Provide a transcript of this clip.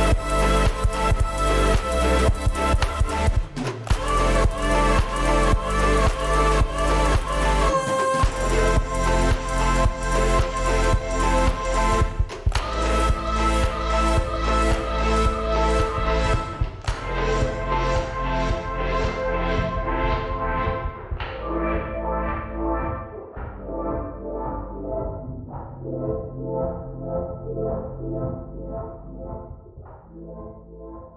(no speech)